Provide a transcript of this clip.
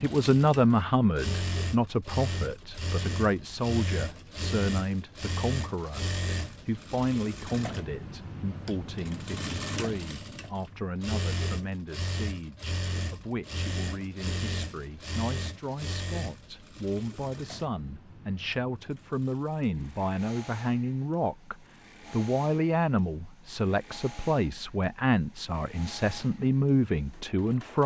It was another Muhammad, not a prophet, but a great soldier, surnamed the Conqueror, who finally conquered it in 1453 after another tremendous siege, of which you will read in history. Nice dry spot, warmed by the sun and sheltered from the rain by an overhanging rock. The wily animal selects a place where ants are incessantly moving to and fro.